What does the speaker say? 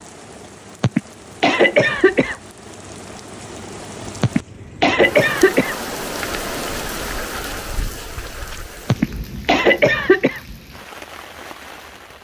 (no speech)